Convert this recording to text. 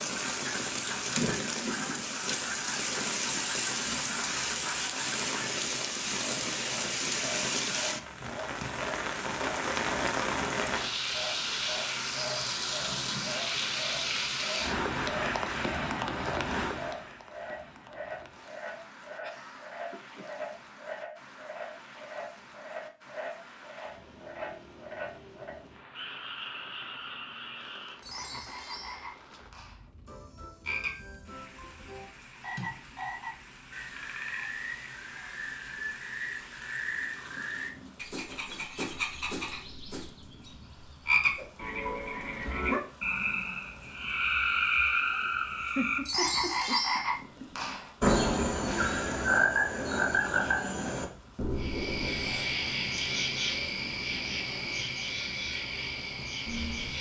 (no speech)